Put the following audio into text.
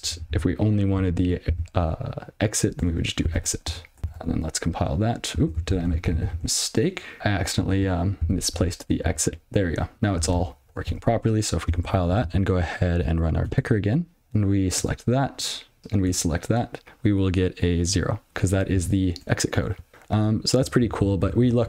if we only wanted the exit, then we would just do exit. And then let's compile that. Oop, did I make a mistake? I accidentally misplaced the exit. There we go. Now it's all working properly. So if we compile that and go ahead and run our picker again, and we select that, and we select that, we will get a 0 because that is the exit code. So that's pretty cool, but we look